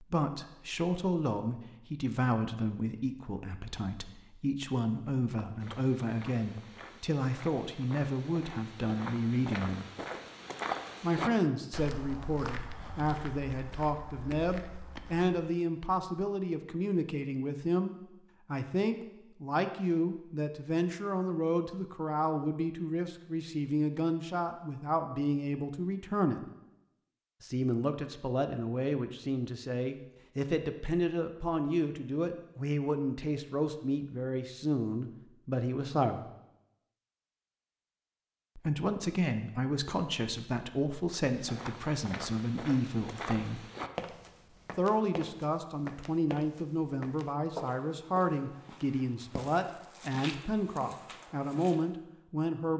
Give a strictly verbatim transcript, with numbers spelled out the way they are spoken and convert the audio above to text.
But, short or long, he devoured them with equal appetite, each one over and over again, till I thought he never would have done rereading them. "My friends," said the reporter, after they had talked of Neb, and of the impossibility of communicating with him, "I think, like you, that to venture on the road to the corral would be to risk receiving a gunshot without being able to return it." The seaman looked at Spilett in a way which seemed to say, "If it depended upon you to do it, we wouldn't taste roast meat very soon," but he was silent. And once again I was conscious of that awful sense of the presence of an evil thing. Thoroughly discussed on the twenty-ninth of November by Cyrus Harding, Gideon Spilett, and Pencroft, at a moment when Herbert